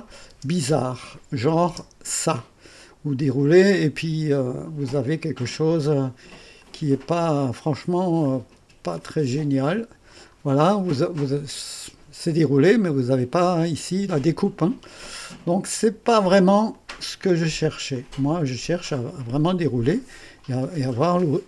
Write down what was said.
bizarre, genre ça. Vous déroulez et puis vous avez quelque chose qui n'est pas, franchement, pas très génial. Voilà, c'est déroulé, mais vous n'avez pas ici la découpe. Hein. Donc c'est pas vraiment ce que je cherchais. Moi, je cherche à vraiment dérouler et avoir